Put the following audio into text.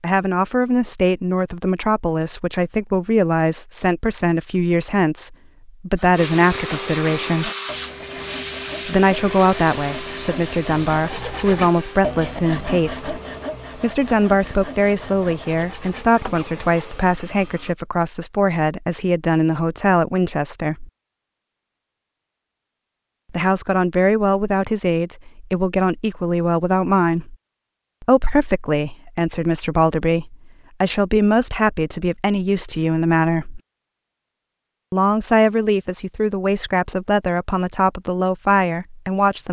I have an offer of an estate north of the metropolis, which I think will realize cent per cent a few years hence, but that is an after consideration." "Then I shall go out that way," said Mr. Dunbar, who was almost breathless in his haste. Mr. Dunbar spoke very slowly here, and stopped once or twice to pass his handkerchief across his forehead, as he had done in the hotel at Winchester. "The house got on very well without his aid. It will get on equally well without mine." "Oh, perfectly," answered Mr. Balderby. "I shall be most happy to be of any use to you in the matter." A long sigh of relief as he threw the waste scraps of leather upon the top of the low fire, and watched them